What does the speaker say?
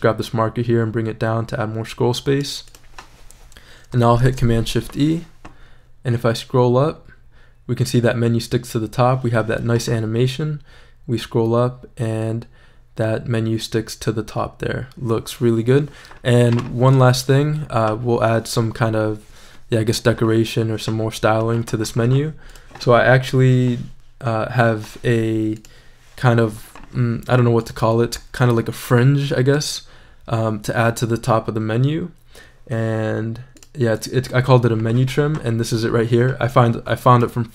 grab this marker here and bring it down to add more scroll space. And now I'll hit Command-Shift-E, and if I scroll up, we can see that menu sticks to the top. We have that nice animation. We scroll up and that menu sticks to the top there. Looks really good. And one last thing, we'll add some kind of, I guess, decoration or some more styling to this menu. So I actually have a kind of, I don't know what to call it, kind of like a fringe, I guess, to add to the top of the menu. And yeah, I called it a menu trim, and this is it right here. I found it from